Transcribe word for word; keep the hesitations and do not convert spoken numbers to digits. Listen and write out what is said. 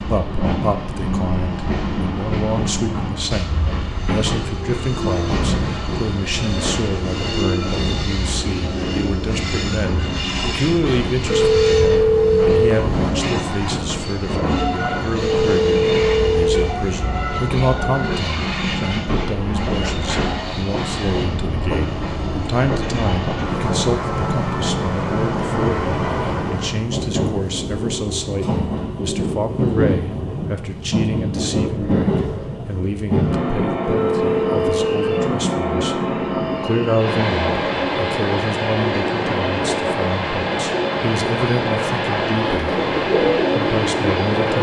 Up, up they climbed, and one long sweep of ascent, passing through drifting clouds, till the machine soared like a bird over the blue sea. They were desperate men, peculiarly interested to him, and he had watched their faces furtively in the early period when he was in prison. Looking automaton, John put down his brushes and walked slowly to the gate. From time to time, he consulted the compass on the board before him, changed his course ever so slightly. Mister Faulkner Ray, after cheating and deceiving Rick, and leaving him to pay the penalty of his over-trustfulness, cleared out of England and carried his money-making talents to foreign parts. He was evidently thinking deeply, and by